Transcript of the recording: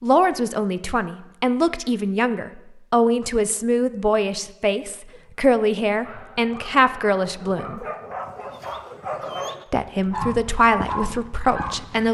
Lawrence was only 20 and looked even younger, owing to his smooth, boyish face, curly hair, and half-girlish bloom. At him through the twilight with reproach and